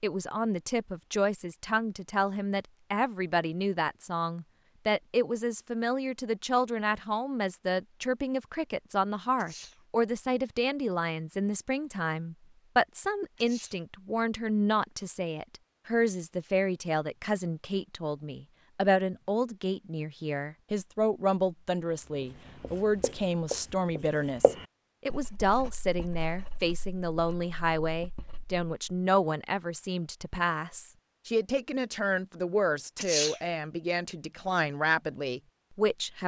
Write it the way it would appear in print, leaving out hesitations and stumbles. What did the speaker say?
It was on the tip of Joyce's tongue to tell him that everybody knew that song, that it was as familiar to the children at home as the chirping of crickets on the hearth or the sight of dandelions in the springtime. But some instinct warned her not to say it. Hers is the fairy tale that Cousin Kate told me, about an old gate near here. His throat rumbled thunderously. The words came with stormy bitterness. It was dull sitting there, facing the lonely highway, down which no one ever seemed to pass. She had taken a turn for the worse, too, and began to decline rapidly. Which,